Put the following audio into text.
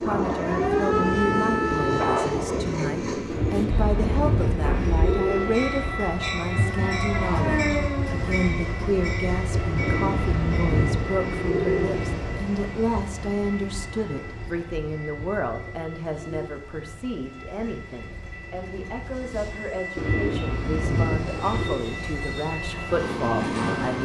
Carter held a new light in business tonight, and by the help of that light I arrayed afresh my scanty knowledge. Again the queer gasping, coughing noise broke from her lips, and at last I understood it. Everything in the world, and has never perceived anything. And the echoes of her education respond awfully to the rash footfall I